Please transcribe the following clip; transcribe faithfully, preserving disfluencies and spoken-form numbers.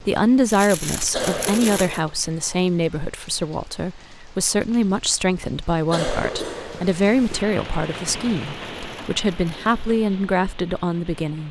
The undesirableness of any other house in the same neighbourhood for Sir Walter was certainly much strengthened by one part, and a very material part of the scheme, which had been happily engrafted on the beginning.